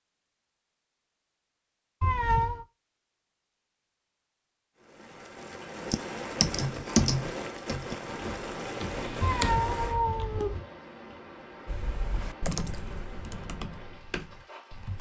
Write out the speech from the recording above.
(no speech)